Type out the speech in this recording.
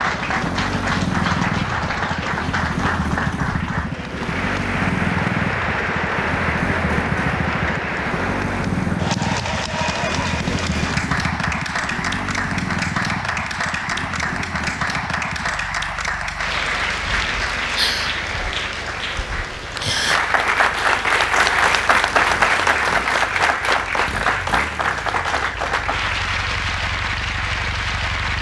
(no speech)